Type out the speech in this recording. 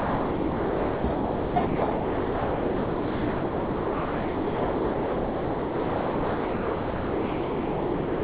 (no speech)